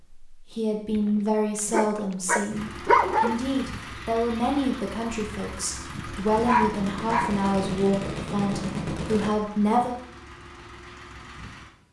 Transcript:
He had been very seldom seen. Indeed, there were many of the country folks, dwelling within half an hour's walk of the fountain, who had never